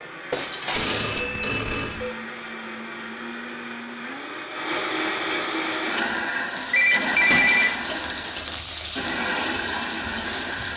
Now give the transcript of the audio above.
(no speech)